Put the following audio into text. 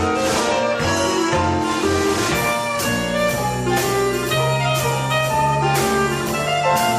(no speech)